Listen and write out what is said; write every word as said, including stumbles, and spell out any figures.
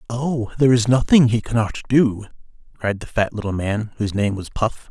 "Oh, there is nothing he cannot do," cried the fat little man, whose name was Puff.